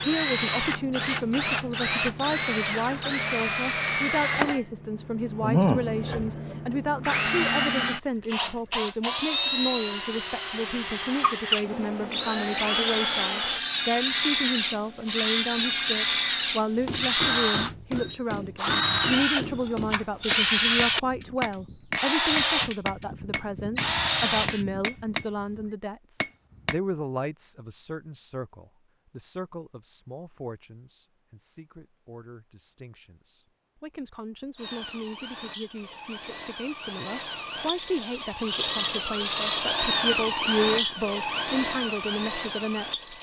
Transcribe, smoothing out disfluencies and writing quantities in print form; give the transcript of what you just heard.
Here was an opportunity for Mr. Tulliver to provide for his wife and daughter without any assistance from his wife's relations, and without that too evident descent into pauperism which makes it annoying to respectable people to meet the degraded member of the family by the wayside. Then, seating himself and laying down his stick, while Luke left the room, he looked around again. You needn't trouble your mind about business until you are quite well. Everything is settled about that for the present, about the mill and the land and the debts. They were the lights of a certain circle, the circle of small fortunes and secret order distinctions. Wickham's conscience was not uneasy because he had used a few tricks against the miller. Why should he hate that unsuccessful plaintiff, that pitiable, furious bull, entangled in the meshes of a net?